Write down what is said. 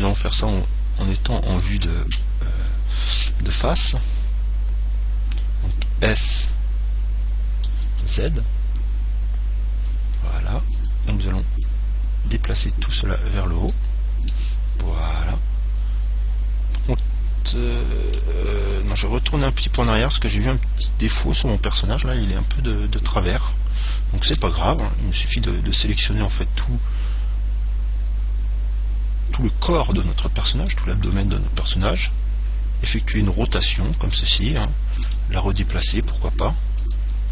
Nous allons faire ça en étant en vue de face. Donc S, Z. Voilà. Et nous allons déplacer tout cela vers le haut. Voilà. Par contre, non, je retourne un petit peu en arrière parce que j'ai vu un petit défaut sur mon personnage. Là, il est un peu de travers. Donc c'est pas grave. Hein. Il me suffit de sélectionner en fait tout le corps de notre personnage, tout l'abdomen de notre personnage, effectuer une rotation comme ceci, hein, la redéplacer, pourquoi pas.